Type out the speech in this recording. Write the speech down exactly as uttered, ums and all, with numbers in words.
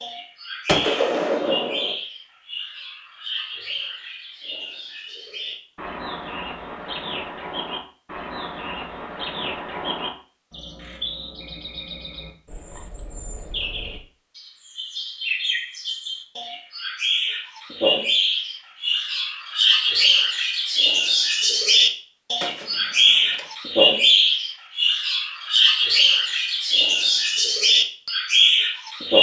Stop.